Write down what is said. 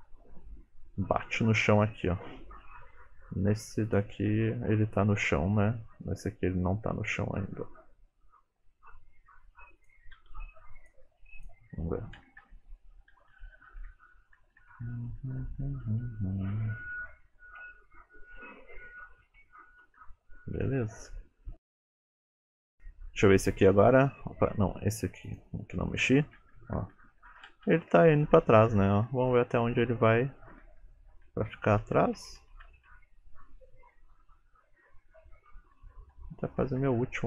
Bate no chão aqui, ó. Nesse daqui ele tá no chão, né? Nesse aqui ele não tá no chão ainda. Vamos ver. Beleza. Deixa eu ver esse aqui agora. Opa, não, esse aqui que não mexi. Ó. Ele tá indo pra trás, né? Ó. Vamos ver até onde ele vai pra ficar atrás. Vou fazer meu último.